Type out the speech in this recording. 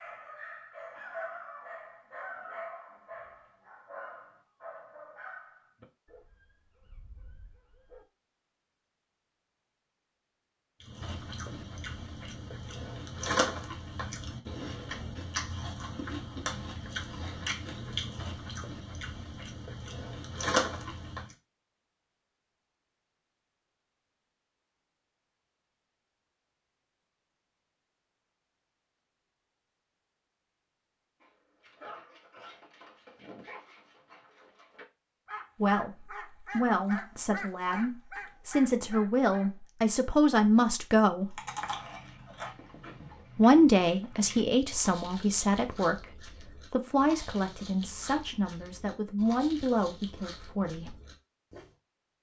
"Well, well," said the lad, "since it's her will, I suppose I must go." One day, as he ate some while he sat at work, the flies collected in such numbers that with one blow he killed 40.